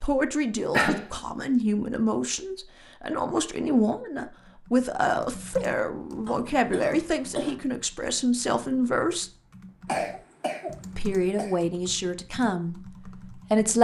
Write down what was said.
Poetry deals with common human emotions, and almost anyone with a fair vocabulary thinks that he can express himself in verse. Period of waiting is sure to come, and it's